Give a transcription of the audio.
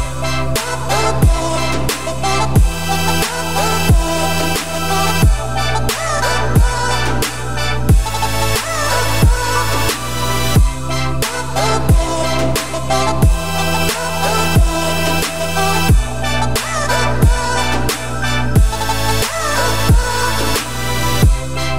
(no speech)